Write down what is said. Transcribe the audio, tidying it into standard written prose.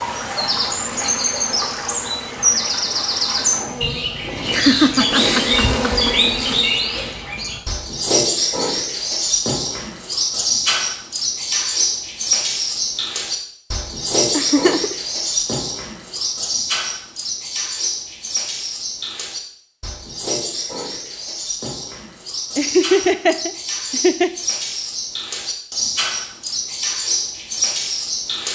(no speech)